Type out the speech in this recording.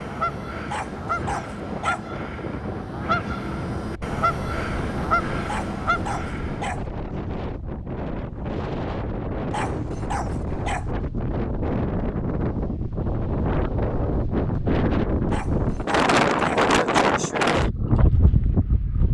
(no speech)